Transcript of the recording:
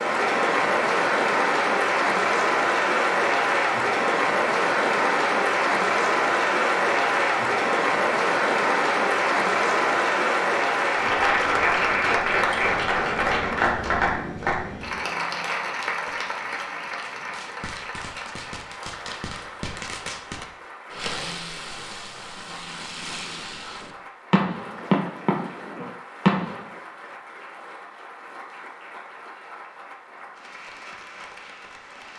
(no speech)